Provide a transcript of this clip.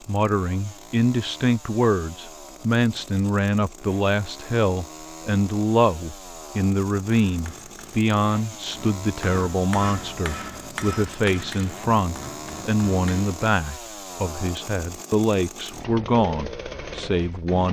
Muttering indistinct words, Manston ran up the last hill, and lo, in the ravine beyond stood the terrible monster, with a face in front and one in the back of his head. The lakes were gone, save one